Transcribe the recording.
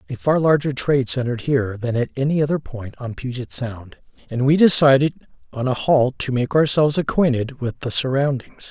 a far larger trade centered here than at any other point on Puget Sound, and we decided on a halt to make ourselves acquainted with the surroundings.